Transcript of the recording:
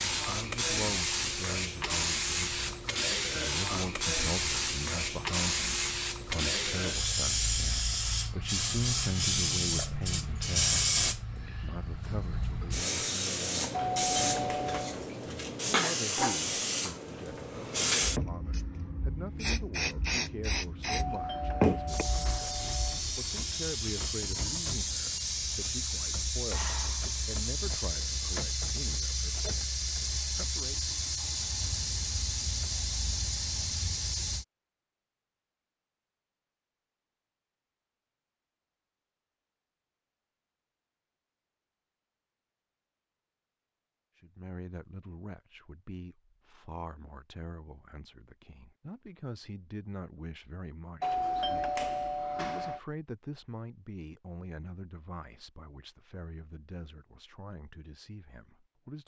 Nothing wrong with preparing the daily food, and everyone can tell the reasons behind Connie's terrible stomach pain. But she soon fainted away with pain and terror, and did not recover till the next morning. Her mother, who, since the death of her beloved father, had nothing in the world to care for so much as Miss Connie Betsy, was so terribly afraid of losing her that she quite spoiled her, and never tried to correct any of her faults. Preparation. Should marry that little wretch would be far more terrible, answered the king. Not because he did not wish very much to escape. He was afraid that this might be only another device by which the fairy of the desert was trying to deceive him. What is